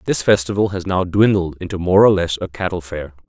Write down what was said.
This festival has now dwindled into more or less a cattle fair.